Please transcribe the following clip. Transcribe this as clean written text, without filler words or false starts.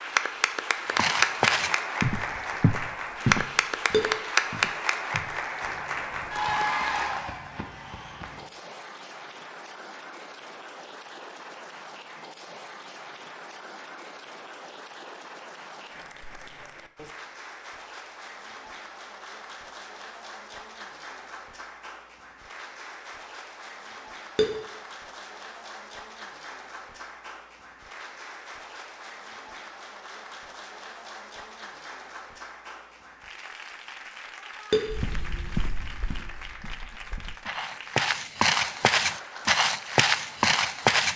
(no speech)